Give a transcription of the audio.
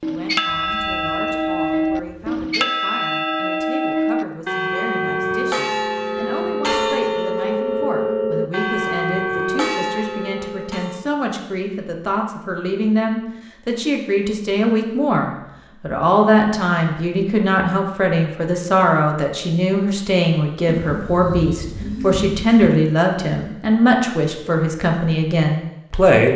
He went on to a large hall where he found a good fire and a table covered with some very nice dishes, and only one plate with a knife and fork. When the week was ended, the two sisters began to pretend so much grief at the thoughts of her leaving them that she agreed to stay a week more. But all that time, Beauty could not help fretting for the sorrow that she knew her staying would give her poor Beast, for she tenderly loved him, and much wished for his company again. Play